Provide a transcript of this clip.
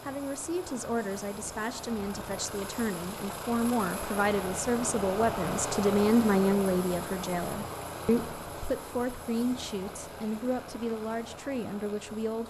Having received his orders, I dispatched a man to fetch the attorney, and 4 more, provided with serviceable weapons, to demand my young lady of her jailer. Put forth green shoots, and grew up to be the large tree under which we old